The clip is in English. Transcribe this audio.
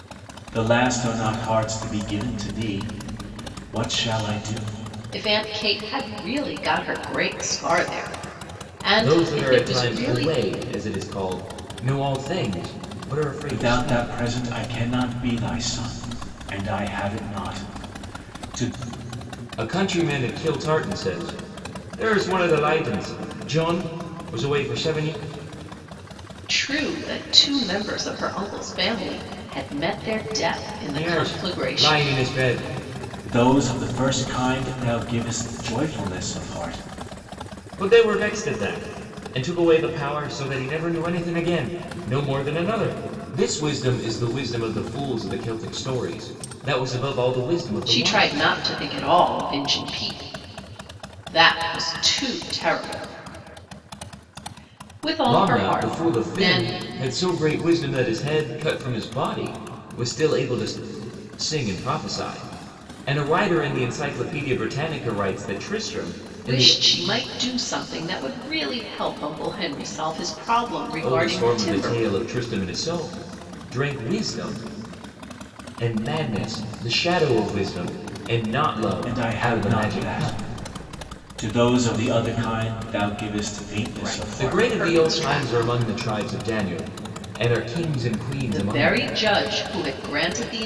The last are not hearts to be given to thee. What shall I do? If Aunt Kate had really got her great scar there, and those that are at times away, as it is called, know all things, but are afraid. Without that present I cannot be thy son, and I have it not. A countryman at Kiltartan says, there is one of the Leidens. John was away for 7 years. True that 2 members of her uncle's family had met their death in the conflagration. Lying in his bed. Those of the first kind thou givest joyfulness of heart. But they were vexed at that, and took away the power so that he never knew anything again, no more than another. This wisdom is the wisdom of the fools of the Celtic stories. That was above all the wisdom of the She tried not to think at all of Injun Pete. That was too terrible. With all of her heart, the fool of Finn, had so great wisdom that his head, cut from his body, was still able to sing and prophesy. And a writer in the Encyclopedia Britannica writes that Tristram wished she might do something that would really help Uncle Henry solve his problem regarding the timber. The tale of Tristram and Isolde drank wisdom and madness, the shadow of wisdom, and not love. And I have not that. To those of the other kind thou givest faintness of heart. The great of the old times are among the tribes of Daniel, and are kings and queens among them. The very judge who had granted the